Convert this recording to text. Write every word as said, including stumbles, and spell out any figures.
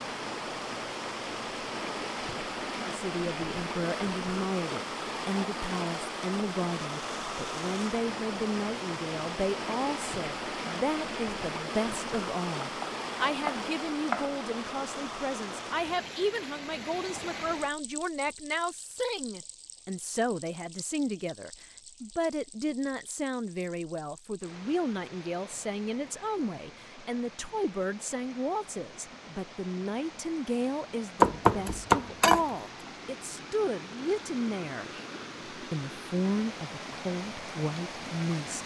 The city of the emperor and admired it, and the palace and the garden. But when they heard the nightingale, they all said, "That is the best of all. I have given you gold and costly presents. I have even hung my golden slipper around your neck. Now sing!" And so they had to sing together. But it did not sound very well, for the real nightingale sang in its own way, and the toy bird sang waltzes. But the nightingale is the best of all. It stood written there in the form of a cold white mist.